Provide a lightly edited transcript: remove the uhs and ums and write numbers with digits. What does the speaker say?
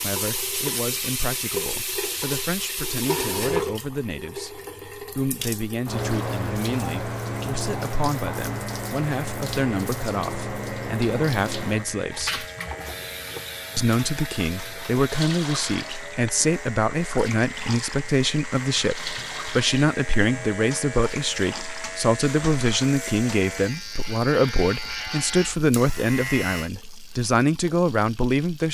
However, it was impracticable, for the French, pretending to lord it over the natives, whom they began to treat inhumanely, were set upon by them, one half of their number cut off, and the other half made slaves. As known to the king, they were kindly received, and stayed about a fortnight in expectation of the ship, but she not appearing, they raised their boat a streak, salted the provision the king gave them, put water aboard, and stood for the north end of the island, designing to go around, believing their